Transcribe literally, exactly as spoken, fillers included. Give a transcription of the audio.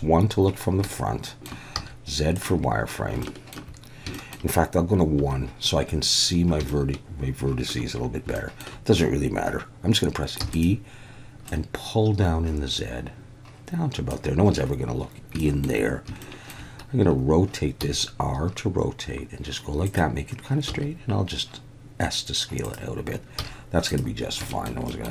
one to look from the front, Z for wireframe. In fact, I'll go to one so I can see my, verti my vertices a little bit better. Doesn't really matter. I'm just going to press E and pull down in the Z, down to about there. No one's ever going to look in there. I'm going to rotate this R to rotate and just go like that, make it kind of straight, and I'll just S to scale it out a bit. That's going to be just fine. No one's going to